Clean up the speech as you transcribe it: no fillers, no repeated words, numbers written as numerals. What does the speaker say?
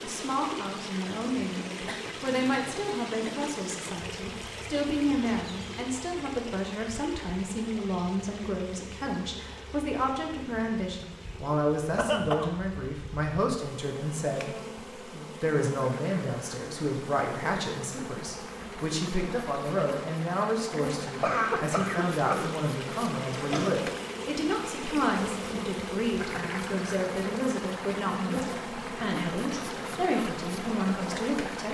small house in their own neighborhood, where they might still have their castle society, still be near Mary, and still have the pleasure of sometimes seeing the lawns and groves at Kellynch, was the object of her ambition. While I was thus indulging my grief, my host entered and said, "There is an old man downstairs who has brought your hatchet and slippers," which he picked up on the road, and now restores to you, as he found out from one of your comrades where you live. It did not surprise, it did grieve Anne to observe that Elizabeth would not meet her, and Ellie, very pretty and one close to her better,